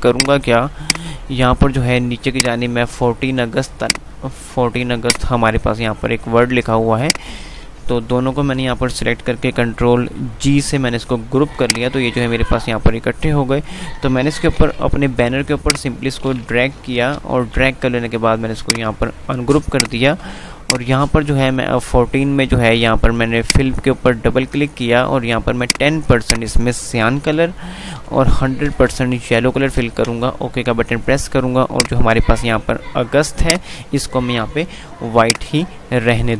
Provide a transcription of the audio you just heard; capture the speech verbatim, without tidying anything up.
करूँगा क्या, यहाँ पर जो है नीचे की जानी मैं फोर्टीन अगस्त फोर्टीन अगस्त हमारे पास यहाँ पर एक वर्ड लिखा हुआ है, तो दोनों को मैंने यहाँ पर सिलेक्ट करके कंट्रोल जी से मैंने इसको ग्रुप कर लिया। तो ये जो है मेरे पास यहाँ पर इकट्ठे हो गए। तो मैंने इसके ऊपर अपने बैनर के ऊपर सिंपली इसको ड्रैग किया और ड्रैग कर लेने के बाद मैंने इसको यहाँ पर अनग्रुप कर दिया। और यहाँ पर जो है मैं अब फोर्टीन में जो है यहाँ पर मैंने फिल के ऊपर डबल क्लिक किया और यहाँ पर मैं टेन परसेंट इसमें सियान कलर और hundred percent yellow colour fill करूँगा। ओके का बटन प्रेस करूँगा और जो हमारे पास यहाँ पर अगस्त है इसको मैं यहाँ पे वाइट ही रहने